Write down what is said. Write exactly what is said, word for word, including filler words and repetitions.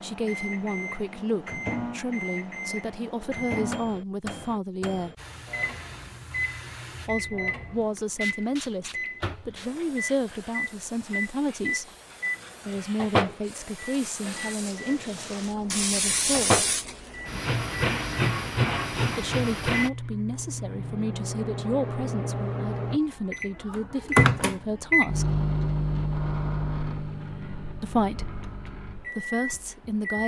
She gave him one quick look, trembling so that he offered her his arm with a fatherly air. Oswald was a sentimentalist, but very reserved about his sentimentalities. There was more than fate's caprice in Helena's interest in a man he never saw. It surely cannot be necessary for me to say that your presence will add infinitely to the difficulty of her task. The fight. The first in the guise